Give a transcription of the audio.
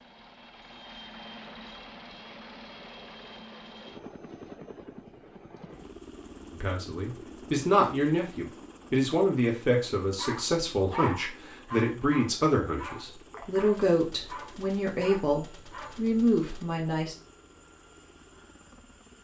passively, is not your nephew. It is one of the effects of a successful hunch that it breeds other hunches. Little goat, when you're able, remove my nice